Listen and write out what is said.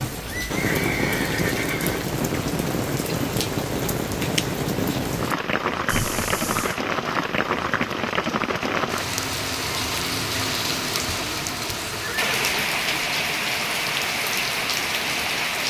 (no speech)